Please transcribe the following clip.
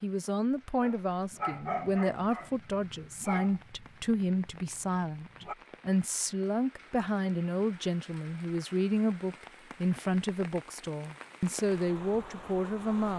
He was on the point of asking when the Artful Dodger signed to him to be silent and slunk behind an old gentleman who was reading a book in front of a bookstore. And so they walked a quarter of a mile